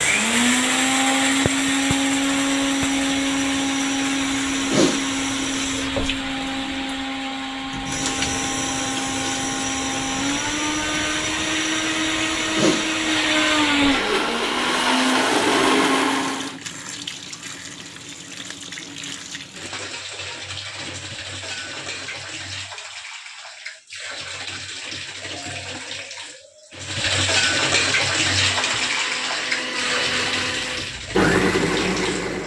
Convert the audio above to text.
(no speech)